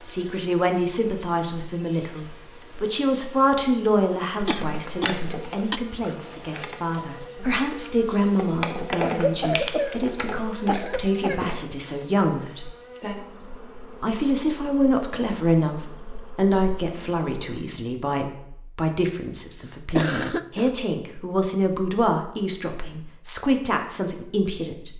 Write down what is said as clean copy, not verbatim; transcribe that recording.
Secretly, Wendy sympathised with them a little, but she was far too loyal a housewife to listen to any complaints against father. Perhaps, dear Grandmama, the girls mentioned, it is because Miss Octavia Bassett is so young that I feel as if I were not clever enough, and I get flurried too easily by differences of opinion. Here Tink, who was in her boudoir eavesdropping, squeaked out something impudent.